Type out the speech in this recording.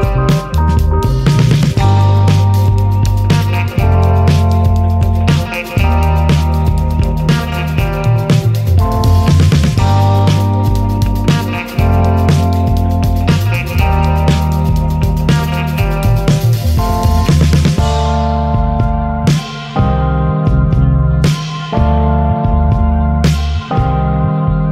(no speech)